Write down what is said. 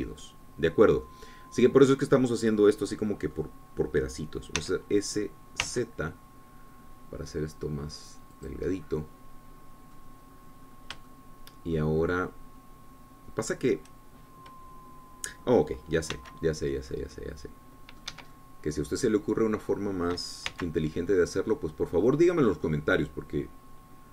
¿De acuerdo? Así que por eso es que estamos haciendo esto así como que por pedacitos. Vamos a hacer SZ para hacer esto más delgadito. Y ahora pasa que... Oh, ok, ya sé. Que si a usted se le ocurre una forma más inteligente de hacerlo, pues por favor dígame en los comentarios, porque